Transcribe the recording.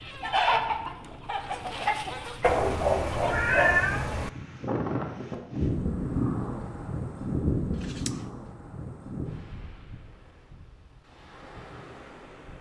(no speech)